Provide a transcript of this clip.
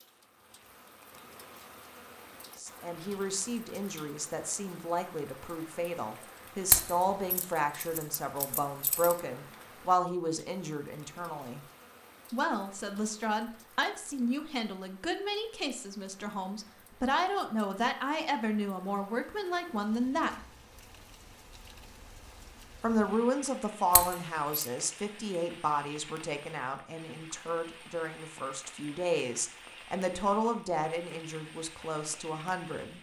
and he received injuries that seemed likely to prove fatal, his skull being fractured and several bones broken, while he was injured internally. "Well," said Lestrade, "I've seen you handle a good many cases, Mr. Holmes, but I don't know that I ever knew a more workmanlike one than that." From the ruins of the fallen houses, 58 bodies were taken out and interred during the first few days, and the total of dead and injured was close to 100.